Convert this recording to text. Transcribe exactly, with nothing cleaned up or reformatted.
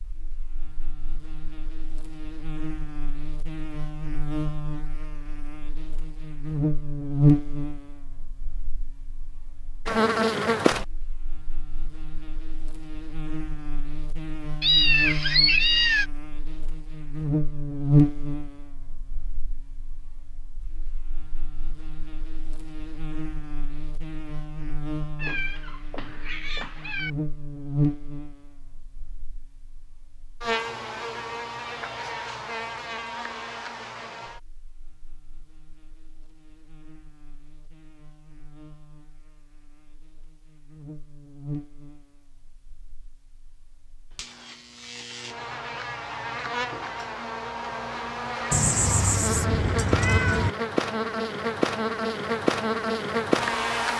(no speech)